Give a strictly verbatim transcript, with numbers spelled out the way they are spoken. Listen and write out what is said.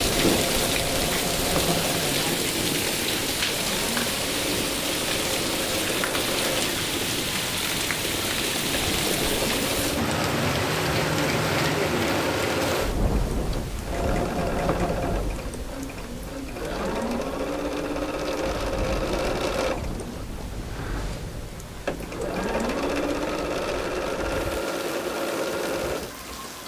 (no speech)